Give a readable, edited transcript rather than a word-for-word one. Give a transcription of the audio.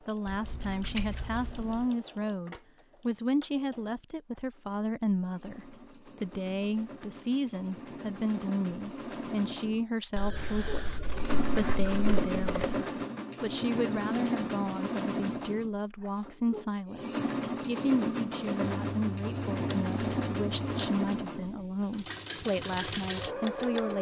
The last time she had passed along this road was when she had left it with her father and mother. The day, the season, had been gloomy, and she herself hopeless, but they were there with her. But she would rather have gone over these dear-loved walks in silence, if indeed she were not ungrateful enough to wish that she might have been alone. Late last night, and so you're late